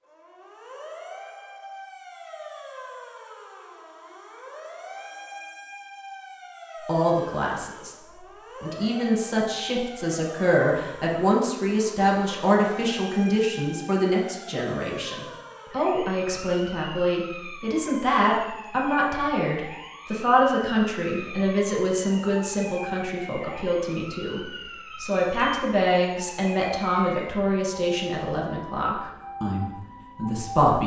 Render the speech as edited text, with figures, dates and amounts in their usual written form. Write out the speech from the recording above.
All the classes, and even such shifts as occur, at once re-establish artificial conditions for the next generation. "Oh," I explained happily, "it isn't that. I'm not tired." The thought of the country and a visit with some good simple country folk appealed to me too. So I packed the bags and met Tom at Victoria Station at 11 o'clock. "I'm the spot